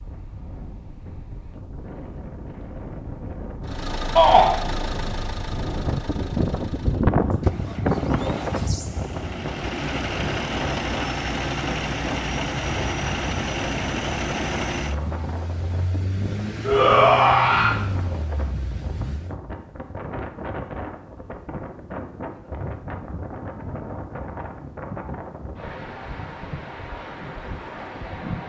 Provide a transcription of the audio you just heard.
Oh!